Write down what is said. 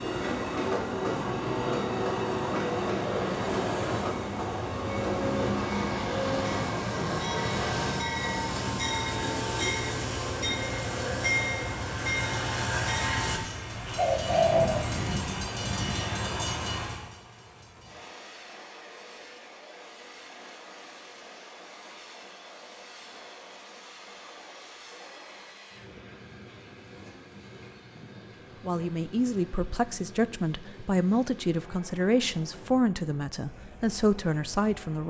While he may easily perplex his judgment by a multitude of considerations foreign to the matter, and so turn aside from the